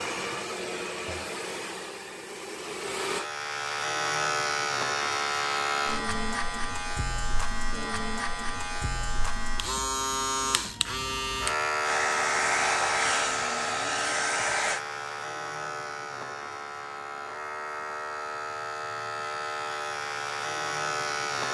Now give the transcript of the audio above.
(no speech)